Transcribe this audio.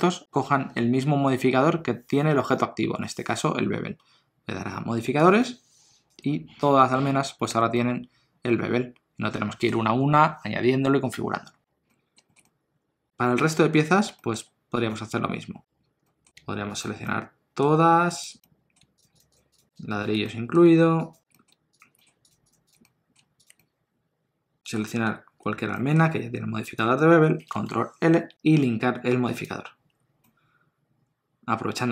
estos cojan el mismo modificador que tiene el objeto activo, en este caso el bevel. Le dará modificadores y todas las almenas pues ahora tienen el bevel. No tenemos que ir una a una añadiéndolo y configurándolo. Para el resto de piezas pues podríamos hacer lo mismo. Podríamos seleccionar todas, ladrillos incluido, seleccionar cualquier almena que ya tiene el modificador de bevel, control L y linkar el modificador. Aprovechando